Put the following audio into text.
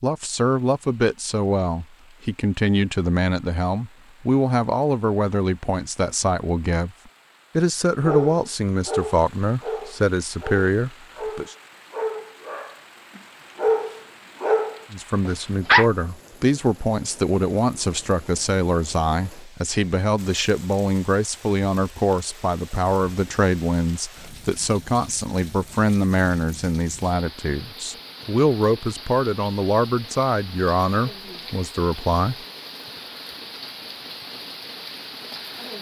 "Luff, sir, luff a bit so well," he continued to the man at the helm. "We will have all of her weatherly points that sight will give." "It has set her to waltzing, Mr. Faulkner," said his superior, "but from this new quarter." These were points that would at once have struck a sailor's eye, as he beheld the ship bowling gracefully on her course by the power of the trade winds that so constantly befriend the mariners in these latitudes. "Wheel rope is parted on the larboard side, your honor," was the reply.